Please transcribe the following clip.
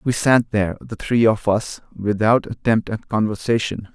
We sat there, the three of us, without attempt at conversation.